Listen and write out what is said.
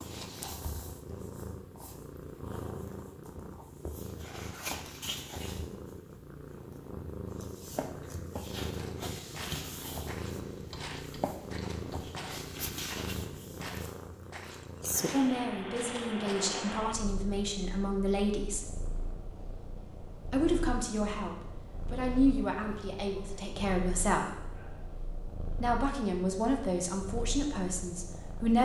Saw Mary busily engaged imparting information among the ladies. I would have come to your help, but I knew you were amply able to take care of yourself. Now Buckingham was one of those unfortunate persons who never